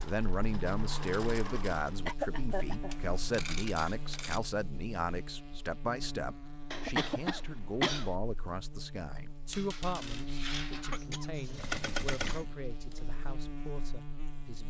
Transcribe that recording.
Then running down the stairway of the gods with tripping feet, Chalcedony Onyx, step by step, she cast her golden ball across the sky. 2 apartments, which it contained, were appropriated to the house porter, his